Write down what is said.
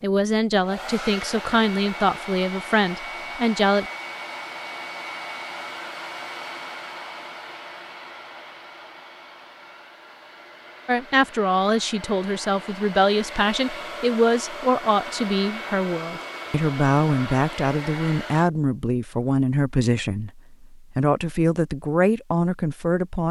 It was angelic to think so kindly and thoughtfully of a friend. Angelic after all, as she told herself with rebellious passion, it was, or ought to be, her world. Made her bow and backed out of the room admirably for one in her position, and ought to feel that the great honor conferred upon